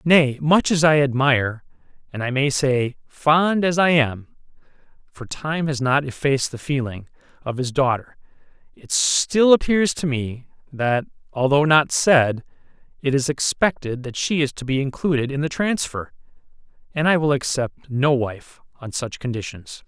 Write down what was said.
Nay, much as I admire, and I may say fond as I am, for time has not effaced the feeling of his daughter, it still appears to me that, although not said, it is expected that she is to be included in the transfer, and I will accept no wife on such conditions.